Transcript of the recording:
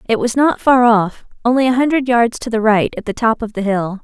It was not far off, only 100 yards to the right at the top of the hill.